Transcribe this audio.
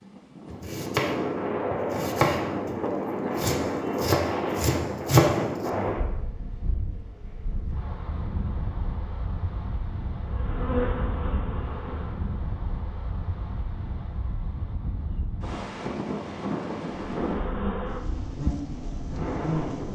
(no speech)